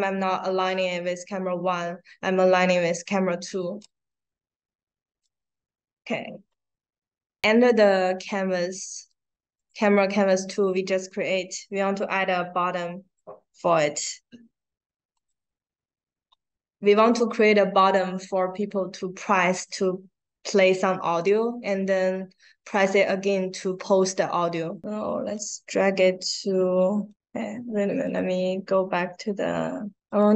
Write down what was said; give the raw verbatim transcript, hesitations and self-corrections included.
I'm not aligning it with camera one. I'm aligning with camera two. Okay. Enter the canvas, camera canvas tool we just create. We want to add a bottom for it. We want to create a bottom for people to press to play some audio and then press it again to post the audio. Oh, let's drag it to, okay, wait a minute, let me go back to the, I want